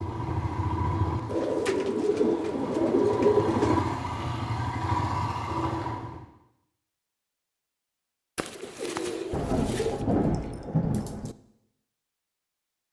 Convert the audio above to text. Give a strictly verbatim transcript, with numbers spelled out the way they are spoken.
(no speech)